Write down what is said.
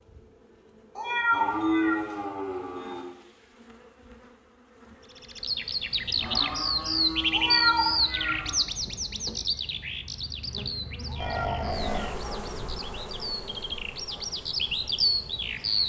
(no speech)